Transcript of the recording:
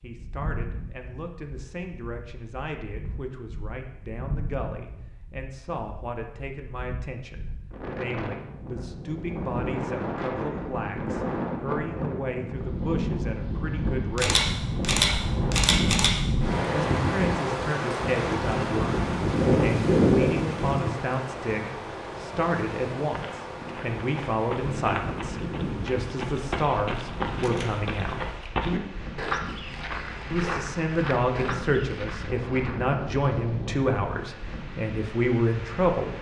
He started and looked in the same direction as I did, which was right down the gully, and saw what had taken my attention, namely, the stooping bodies of a couple of blacks hurrying away through the bushes at a pretty good rate. Mr. Francis turned his head without a word, and, leaning upon a stout stick, started at once, and we followed in silence, just as the stars were coming out. He was to send the dog in search of us if we did not join him in 2 hours, and if we were in trouble,